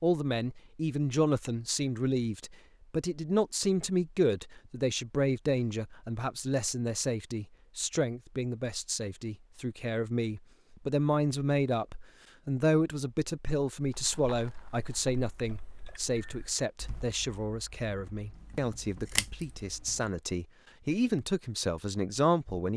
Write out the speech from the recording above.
All the men, even Jonathan, seemed relieved, but it did not seem to me good that they should brave danger and perhaps lessen their safety, strength being the best safety, through care of me. But their minds were made up, and though it was a bitter pill for me to swallow, I could say nothing, save to accept their chivalrous care of me. Reality of the completest sanity. He even took himself as an example when